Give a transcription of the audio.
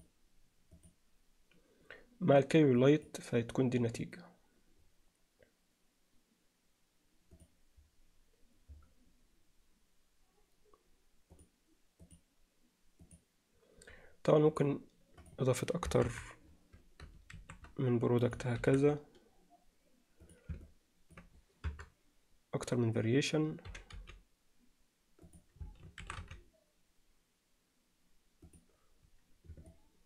مع الكيو لايت فهتكون دي النتيجة. طبعا ممكن اضافة اكتر من برودكت هكذا، اكتر من فاريشن.